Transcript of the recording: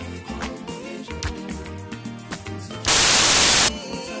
(no speech)